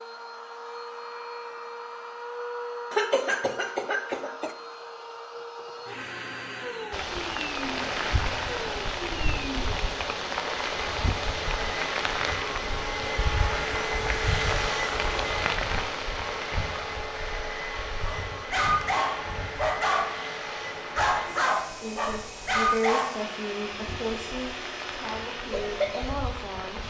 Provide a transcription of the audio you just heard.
The various specimens of horses, cattle, and model farms.